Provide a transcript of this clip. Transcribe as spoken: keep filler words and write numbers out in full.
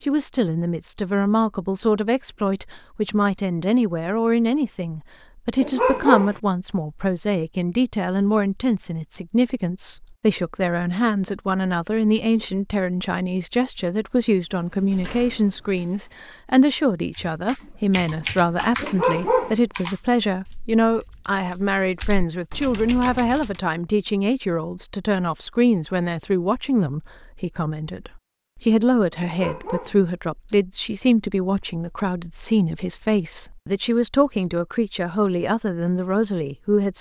She was still in the midst of a remarkable sort of exploit, which might end anywhere or in anything, but it had become at once more prosaic in detail and more intense in its significance. They shook their own hands at one another in the ancient Terran Chinese gesture that was used on communication screens, and assured each other, Jimenez rather absently, that it was a pleasure. "You know, I have married friends with children who have a hell of a time teaching eight-year-olds to turn off screens when they're through watching them," he commented. She had lowered her head, but through her dropped lids she seemed to be watching the crowded scene of his face. That she was talking to a creature wholly other than the Rosalie, who had